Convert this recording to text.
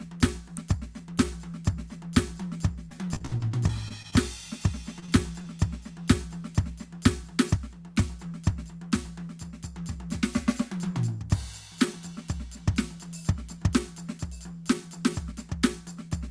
(no speech)